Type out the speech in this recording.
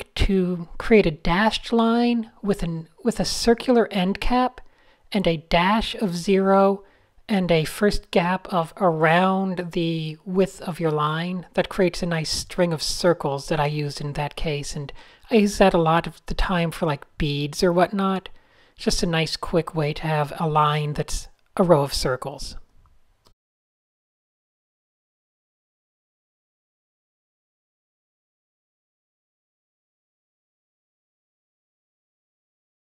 to create a dashed line with a circular end cap and a dash of 0 and a first gap of around the width of your line. That creates a nice string of circles that I used in that case, and I use that a lot of the time for like beads or whatnot. It's just a nice quick way to have a line that's a row of circles.